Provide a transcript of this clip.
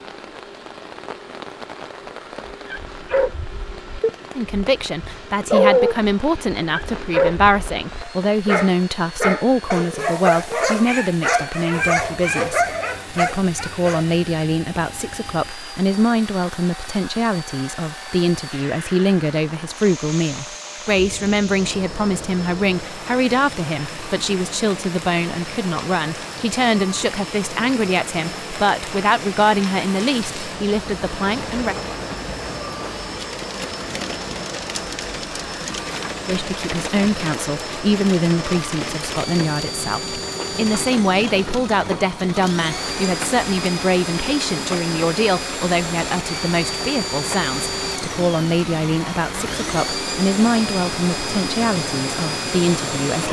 And conviction that he had become important enough to prove embarrassing. Although he's known toughs in all corners of the world, he's never been mixed up in any dirty business. He had promised to call on Lady Eileen about 6 o'clock, and his mind dwelt on the potentialities of the interview as he lingered over his frugal meal. Grace, remembering she had promised him her ring, hurried after him, but she was chilled to the bone and could not run. She turned and shook her fist angrily at him, but, without regarding her in the least, he lifted the plank and wished to keep his own counsel, even within the precincts of Scotland Yard itself. In the same way, they pulled out the deaf and dumb man, who had certainly been brave and patient during the ordeal, although he had uttered the most fearful sounds, to call on Lady Eileen about 6 o'clock, and his mind dwelt on the potentialities of the interview as